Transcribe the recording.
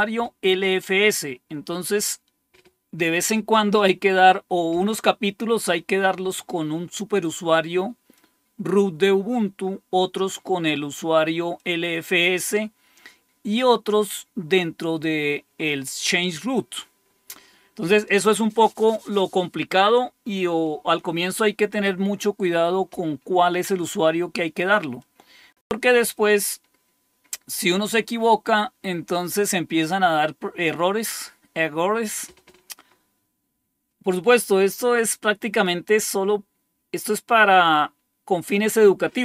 LFS. Entonces, de vez en cuando hay que dar, o unos capítulos hay que darlos con un superusuario root de Ubuntu, otros con el usuario LFS y otros dentro de el change root. Entonces eso es un poco lo complicado y al comienzo hay que tener mucho cuidado con cuál es el usuario que hay que darlo, porque después si uno se equivoca entonces empiezan a dar errores. Por supuesto, esto es prácticamente solo, esto es con fines educativos.